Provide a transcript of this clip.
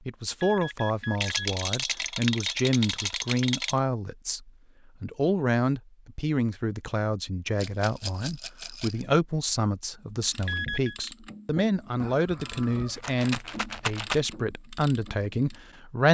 It was 4 or 5 miles wide and was gemmed with green islets, and all round, appearing through the clouds in jagged outline, were the opal summits of the snowy peaks. The men unloaded the canoes and, a desperate undertaking, ran